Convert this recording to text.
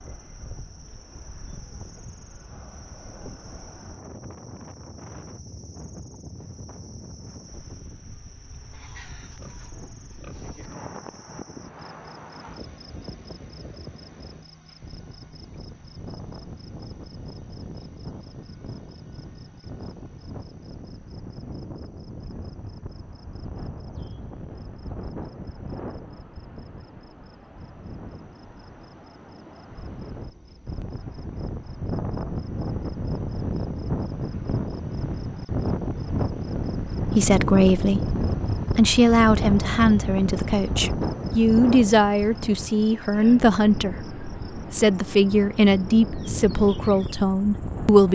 he said gravely, and she allowed him to hand her into the coach. "You desire to see Herne the Hunter," said the figure in a deep sepulchral tone. "You will